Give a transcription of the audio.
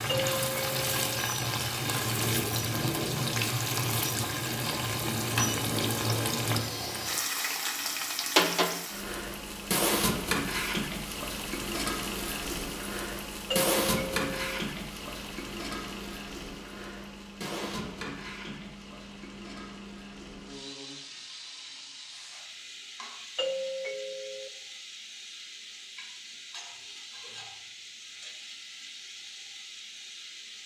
(no speech)